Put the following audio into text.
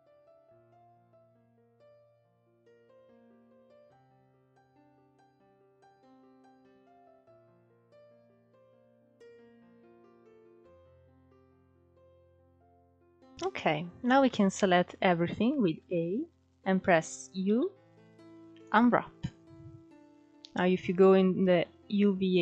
Okay, now we can select everything with A and press U, unwrap. Now if you go in the UV